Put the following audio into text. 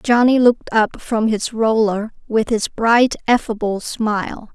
Johnny looked up from his roller with his bright, affable smile.